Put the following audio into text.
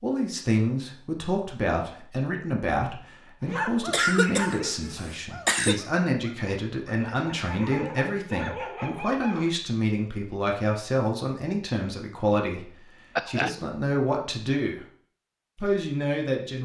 All these things were talked about and written about and caused a tremendous sensation. These uneducated and untrained in everything, and quite unused to meeting people like ourselves on any terms of equality. She does not know what to do. Suppose you know that